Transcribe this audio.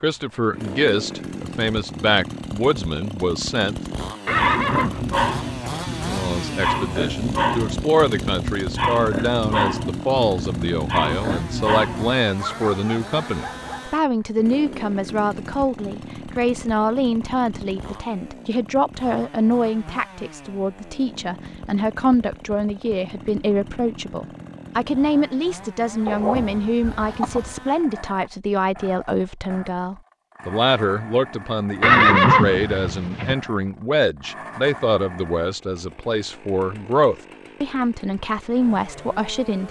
Christopher Gist, a famous backwoodsman, was sent on his expedition to explore the country as far down as the falls of the Ohio and select lands for the new company. Bowing to the newcomers rather coldly, Grace and Arlene turned to leave the tent. She had dropped her annoying tactics toward the teacher, and her conduct during the year had been irreproachable. I could name at least a dozen young women whom I consider splendid types of the ideal Overton girl. The latter looked upon the Indian trade as an entering wedge. They thought of the West as a place for growth. Hampton and Kathleen West were ushered into